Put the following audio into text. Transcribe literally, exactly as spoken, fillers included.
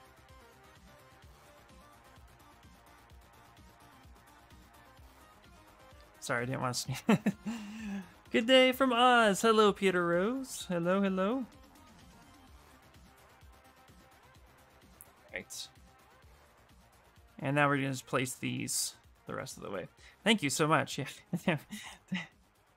Sorry, I didn't want to sneeze. Good day from Oz. Hello, Peter Rose. Hello, hello. Right. And now we're going to place these the rest of the way. Thank you so much. Yeah.